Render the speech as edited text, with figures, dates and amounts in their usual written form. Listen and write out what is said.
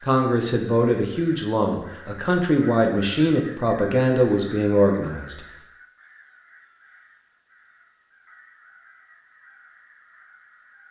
Congress had voted a huge loan. A countrywide machine of propaganda was being organized.